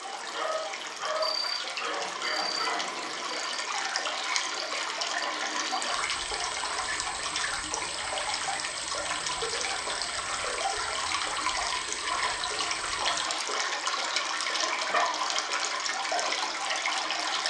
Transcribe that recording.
(no speech)